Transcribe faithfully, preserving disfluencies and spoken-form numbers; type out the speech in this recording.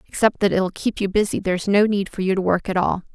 except that it'll keep you busy. There's no need for you to work at all.